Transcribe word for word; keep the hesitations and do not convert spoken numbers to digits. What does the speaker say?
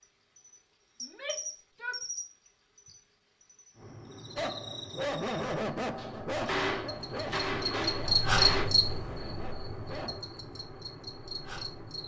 Mister